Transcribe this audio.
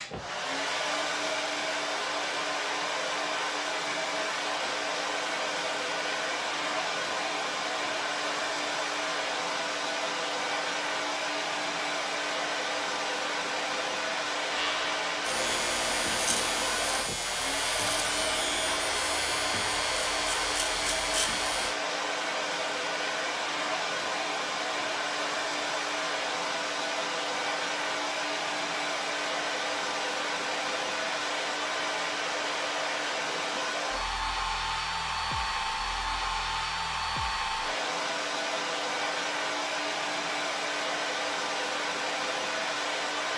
(no speech)